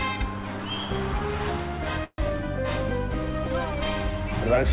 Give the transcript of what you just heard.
(no speech)